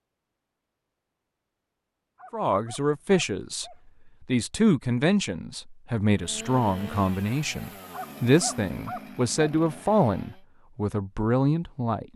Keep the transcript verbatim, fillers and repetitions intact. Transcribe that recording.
Frogs or of fishes. These two conventions have made a strong combination. This thing was said to have fallen with a brilliant light.